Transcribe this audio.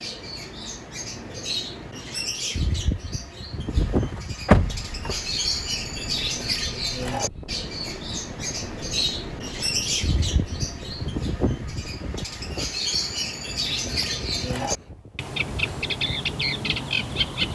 (no speech)